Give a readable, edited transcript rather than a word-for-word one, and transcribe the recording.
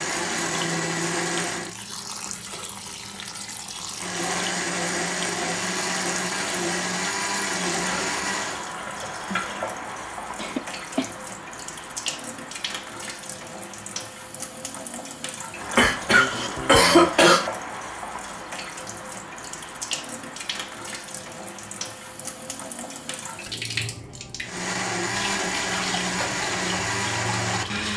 (no speech)